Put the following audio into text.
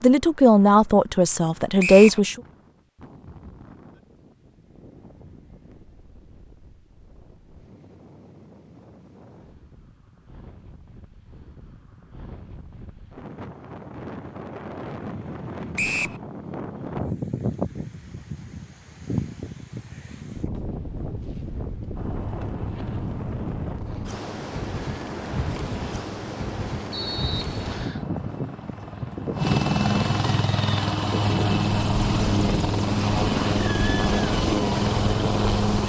The little girl now thought to herself that her days were short.